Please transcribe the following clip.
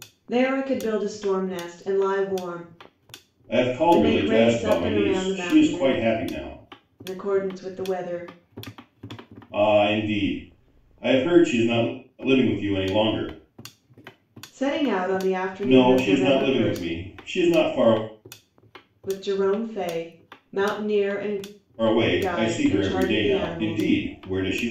There I could build a storm nest and lie warm. I've called Riley to ask about my niece. She is quite happy now. In accordance with the weather. Ah, indeed. I have heard she is not living with you any longer. Setting out on the afternoon of November 1st. No, she is not living with me. She is not far with Jerome Fay, mountaineer and far away. I see her every day now. Indeed. Where does she